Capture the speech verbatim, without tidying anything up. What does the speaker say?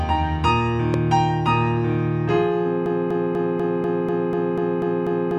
(no speech)